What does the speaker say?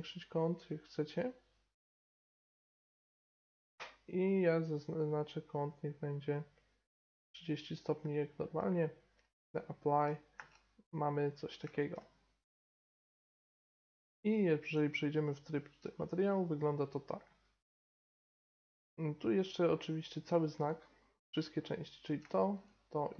powiększyć kąt, jak chcecie. I ja zaznaczę kąt, niech będzie 30 stopni jak normalnie. Apply. Mamy coś takiego. I jeżeli przejdziemy w tryb tutaj materiału, wygląda to tak. Tu jeszcze oczywiście cały znak, wszystkie części, czyli to